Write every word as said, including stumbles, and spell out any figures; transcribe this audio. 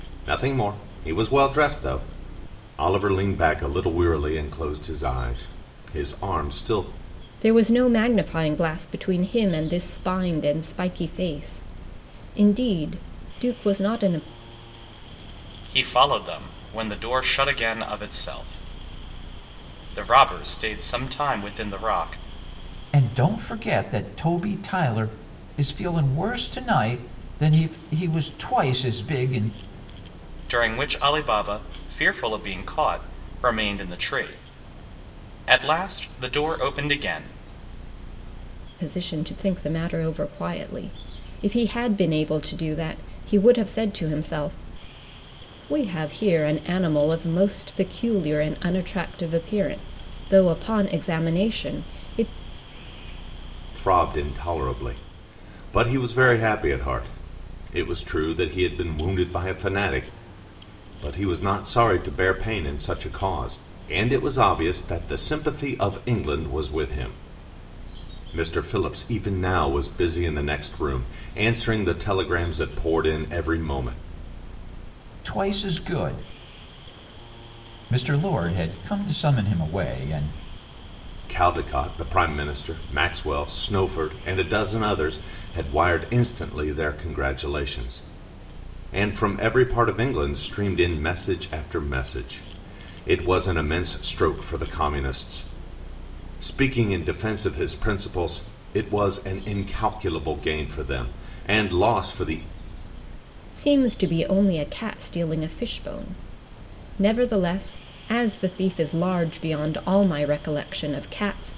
Nothing more. He was well dressed, though. Oliver leaned back a little wearily and closed his eyes. His arms still... There was no magnifying glass between him and this spined and spiky face. Indeed, Duke was not in a... He followed them, when the door shut again of itself. The robbers stayed some time within the rock. And don't forget that Toby Tyler is feeling worse tonight than if he was twice as big and... During which Ali Baba, fearful of being caught, remained in the tree. At last the door opened again. Position to think the matter over quietly. If he had been able to do that, he would have said to himself, "We have here an animal of most peculiar and unattractive appearance, though upon examination it..." throbbed intolerably. But he was very happy at heart. It was true that he had been wounded by a fanatic, but he was not sorry to bear pain in such a cause, and it was obvious that the sympathy of England was with him. Mister Phillips even now was busy in the next room, answering the telegrams that poured in every moment. Twice as good. Mister Lord had come to summon him away, and Caldecott, the Prime Minister, Maxwell, Snowford, and a dozen others had wired instantly their congratulations. And from every part of England streamed in message after message. It was an immense stroke for the Communists. Speaking in defense of his principles, it was an incalculable gain for them, and loss for the... Seems to be only a cat stealing a fishbone. Nevertheless, as the thief is large beyond all my recollection of cats